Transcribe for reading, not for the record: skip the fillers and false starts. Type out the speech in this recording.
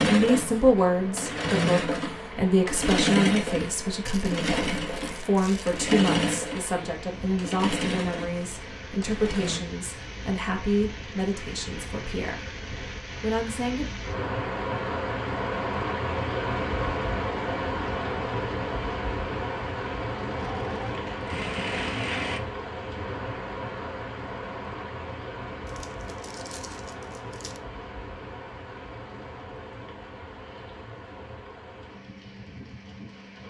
In these simple words, the look, and the expression on her face which accompanied them, formed for 2 months the subject of inexhaustible memories, interpretations, and happy meditations for Pierre. When I'm saying